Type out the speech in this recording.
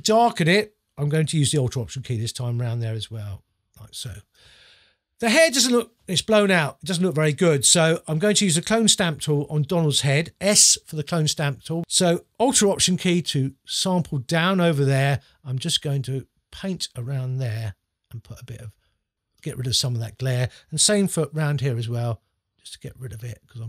darken it, I'm going to use the Ultra Option key this time around there as well, like so. The head doesn't look, it's blown out. It doesn't look very good. So I'm going to use the clone stamp tool on Donald's head, S for the clone stamp tool. So Ultra Option key to sample down over there. I'm just going to paint around there and put a bit of, get rid of some of that glare. And same for round here as well, just to get rid of it because I'm